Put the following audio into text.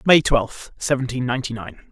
May 12th, 1799.